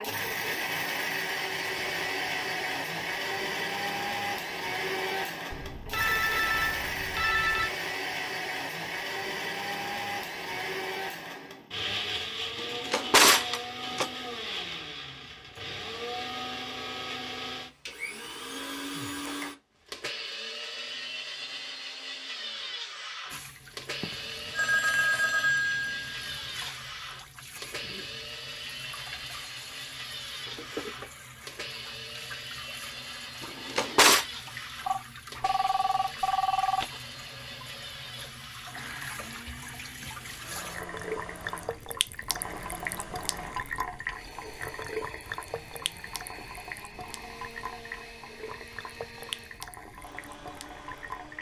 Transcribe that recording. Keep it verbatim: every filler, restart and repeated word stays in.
(no speech)